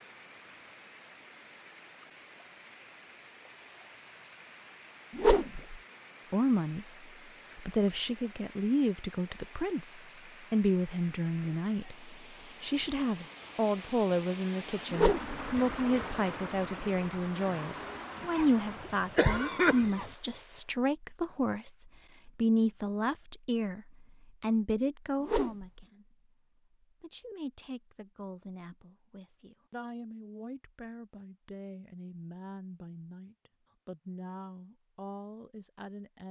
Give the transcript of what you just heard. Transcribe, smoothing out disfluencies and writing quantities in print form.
or money, but that if she could get leave to go to the prince and be with him during the night, she should have it. Old Toller was in the kitchen, smoking his pipe without appearing to enjoy it. When you have got them, you must just strike the horse beneath the left ear and bid it go home again. But you may take the golden apple with you. I am a white bear by day and a man by night, but now all is at an end.